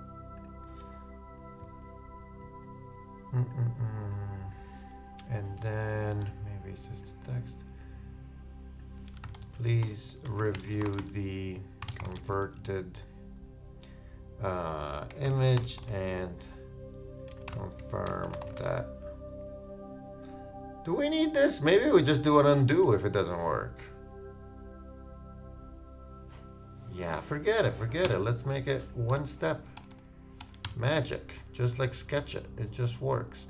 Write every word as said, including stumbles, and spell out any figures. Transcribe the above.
Mm-mm-mm. And then maybe it's just a text. Please review the converted uh, image and confirm that. Do we need this? Maybe we just do an undo if it doesn't work. Yeah, forget it, forget it. Let's make it one step. Magic, just like Sketch It. It just works.